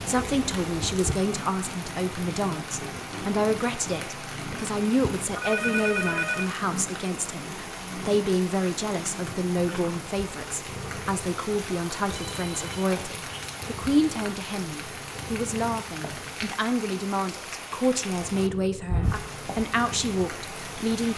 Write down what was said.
Something told me she was going to ask him to open the dance, and I regretted it because I knew it would set every nobleman in the house against him, they being very jealous of the no-born favourites, as they called the untitled friends of royalty. The Queen turned to Henry, who was laughing, and angrily demanded. Courtiers made way for her, and out she walked, leading